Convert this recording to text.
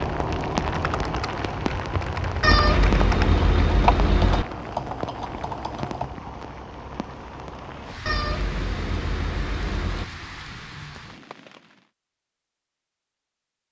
(no speech)